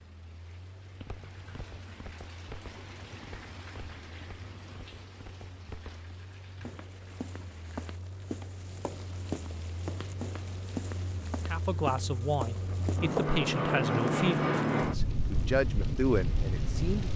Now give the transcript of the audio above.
Half a glass of wine if the patient has no fever. You judge Methuen, and it seemed